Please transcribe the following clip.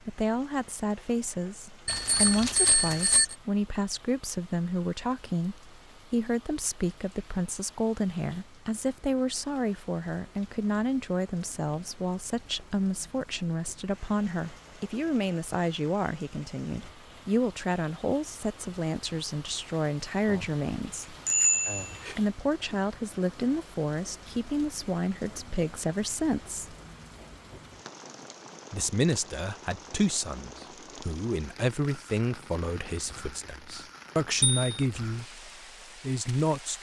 but they all had sad faces, and once or twice, when he passed groups of them who were talking, he heard them speak of the Princess Goldenhair, as if they were sorry for her and could not enjoy themselves while such a misfortune rested upon her. "If you remain the size you are," he continued, "you will tread on whole sets of lancers and destroy entire germains." And the poor child has lived in the forest, keeping the swineherd's pigs ever since. This minister had 2 sons, who in everything followed his footsteps. "The instruction I give you is not